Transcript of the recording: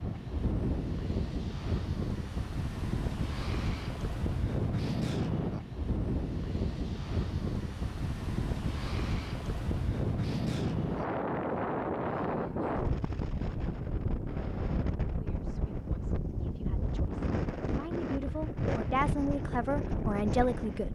Dazzlingly clever or angelically good.